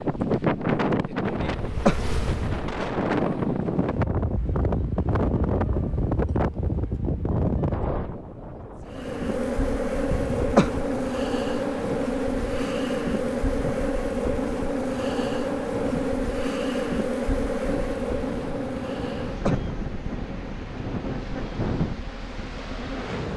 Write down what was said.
(no speech)